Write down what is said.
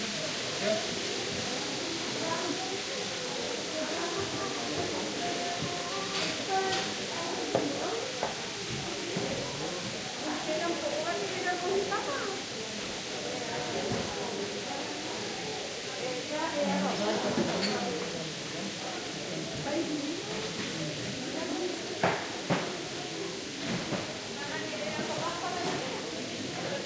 (no speech)